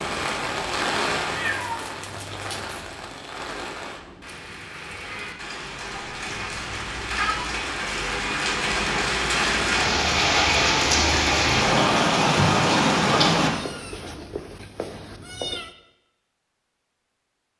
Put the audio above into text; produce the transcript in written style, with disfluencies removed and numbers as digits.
(no speech)